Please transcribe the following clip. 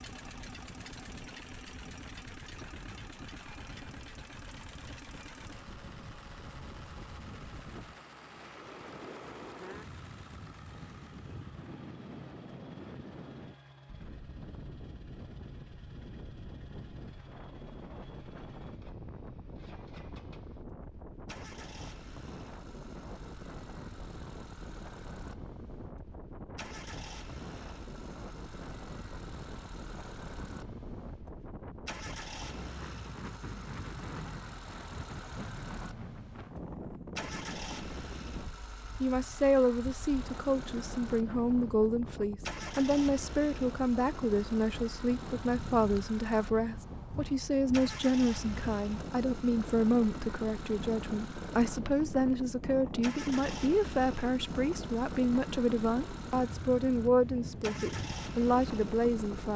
You must sail over the sea to Colchis and bring home the golden fleece, and then my spirit will come back with it, and I shall sleep with my fathers and have rest. What you say is most generous and kind. I don't mean for a moment to correct your judgment. I suppose then it has occurred to you that you might be a fair parish priest without being much of a divine?" I had brought in wood and split it, and lighted a blaze in the fire.